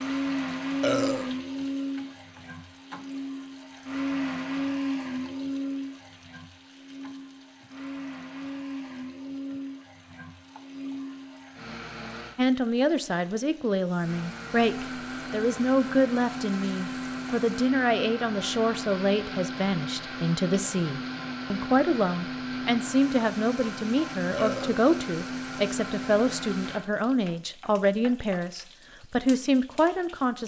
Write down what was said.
And on the other side was equally alarming. "Break, there is no good left in me, for the dinner I ate on the shore so late has vanished into the sea." And quite alone, and seemed to have nobody to meet her or to go to, except a fellow student of her own age, already in Paris, but who seemed quite unconscious